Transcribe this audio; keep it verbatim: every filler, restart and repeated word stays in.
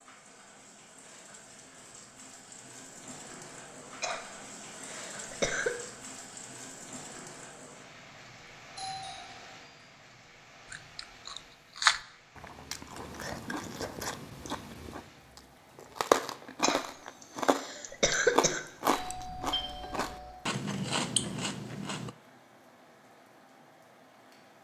(no speech)